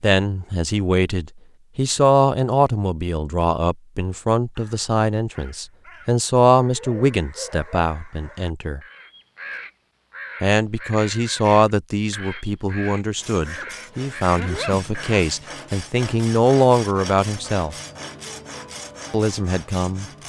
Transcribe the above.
Then, as he waited, he saw an automobile draw up in front of the side entrance, and saw Mr. Wiggin step out and enter. And because he saw that these were people who understood, he found himself a case, and thinking no longer about himself. Capitalism had come,